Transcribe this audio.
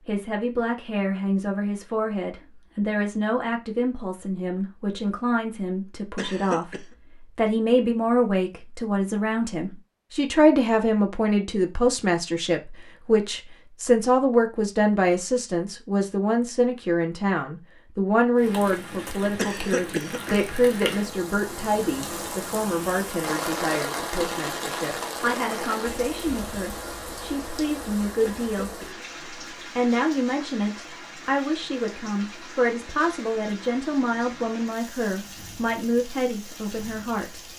His heavy black hair hangs over his forehead, and there is no active impulse in him which inclines him to push it off, that he may be more awake to what is around him. She tried to have him appointed to the postmastership, which, since all the work was done by assistants, was the one sinecure in town, the one reward for political purity. But it proved that Mr. Bert Tybee, the former bartender, desired the postmastership. I had a conversation with her. She pleased me a good deal. And now you mention it, I wish she would come, for it is possible that a gentle, mild woman like her might move Hetty to open her heart.